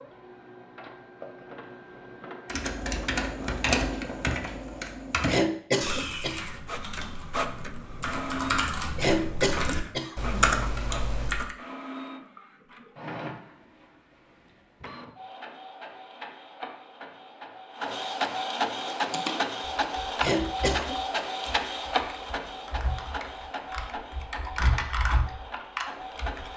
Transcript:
(no speech)